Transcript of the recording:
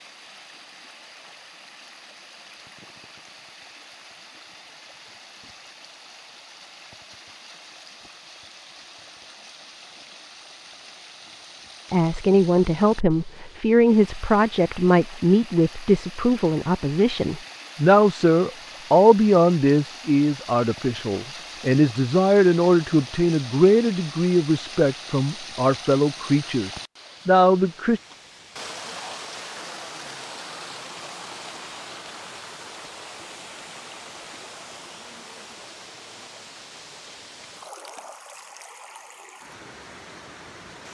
Ask anyone to help him, fearing his project might meet with disapproval and opposition. Now, sir, all beyond this is artificial, and is desired in order to obtain a greater degree of respect from our fellow creatures. Now, the Christian